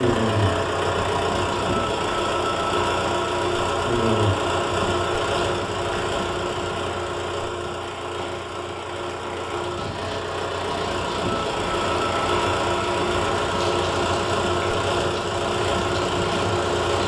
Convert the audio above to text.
(no speech)